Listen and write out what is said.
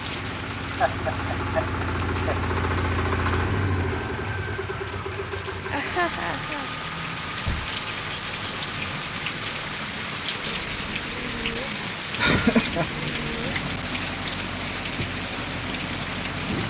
(no speech)